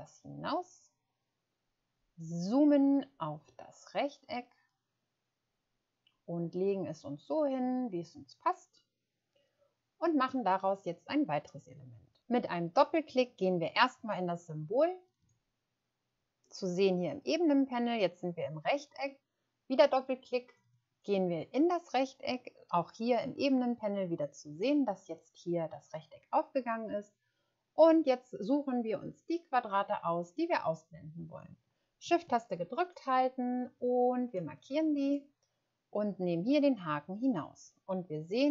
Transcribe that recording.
das hinaus, zoomen auf das Rechteck und legen es uns so hin, wie es uns passt und machen daraus jetzt ein weiteres Element. Mit einem Doppelklick gehen wir erstmal in das Symbol, zu sehen hier im Ebenenpanel, jetzt sind wir im Rechteck, wieder Doppelklick, gehen wir in das Rechteck, auch hier im Ebenenpanel wieder zu sehen, dass jetzt hier das Rechteck aufgegangen ist. Und jetzt suchen wir uns die Quadrate aus, die wir ausblenden wollen. Shift-Taste gedrückt halten und wir markieren die und nehmen hier den Haken hinaus. Und wir sehen,